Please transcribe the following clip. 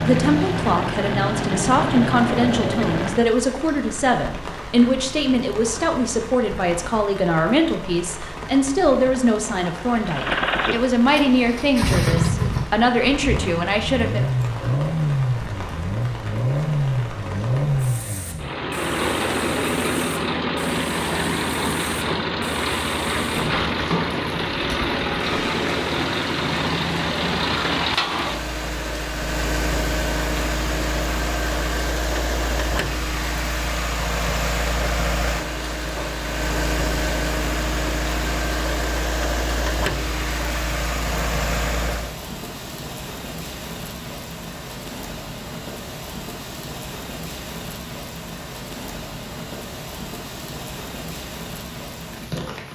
The temple clock had announced in soft and confidential tones that it was 7:15, in which statement it was stoutly supported by its colleague on our mantelpiece, and still there was no sign of Thorndyke. It was a mighty near thing, Jervis. Another inch or two, and I should have been...